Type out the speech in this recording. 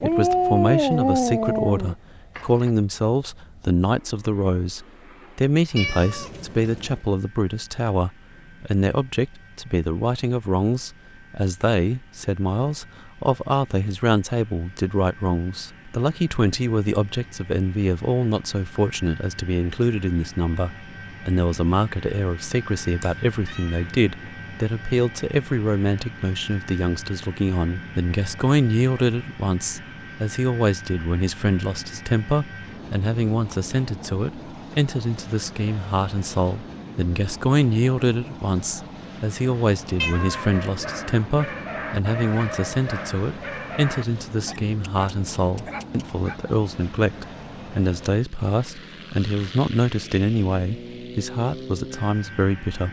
It was the formation of a secret order, calling themselves the Knights of the Rose, their meeting place to be the chapel of the Brutus Tower, and their object to be the righting of wrongs, as they, said Myles, of Arthur his Round Table did right wrongs. The Lucky 20 were the objects of envy of all not so fortunate as to be included in this number, and there was a marked air of secrecy about everything they did that appealed to every romantic notion of the youngsters looking on. Then Gascoyne yielded at once, as he always did when his friend lost his temper, and having once assented to it, entered into the scheme heart and soul. Then Gascoyne yielded at once, as he always did when his friend lost his temper, and having once assented to it, entered into the scheme heart and soul, resentful at the Earl's neglect, and as days passed, and he was not noticed in any way, his heart was at times very bitter.